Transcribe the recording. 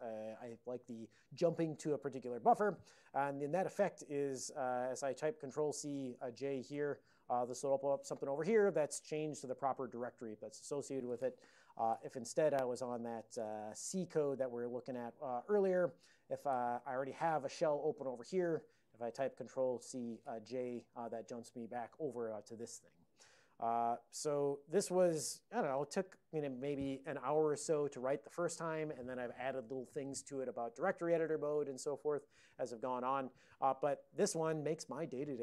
I like the jumping to a particular buffer. And then that effect is, as I type Control-C-J here, this will open up something over here that's changed to the proper directory that's associated with it. If instead I was on that C code that we were looking at earlier, if I already have a shell open over here, if I type Control-C-J, that jumps me back over to this thing. So this was, I don't know, it took maybe an hour or so to write the first time, and then I've added little things to it about directory editor mode and so forth as I've gone on. But this one makes my day-to-day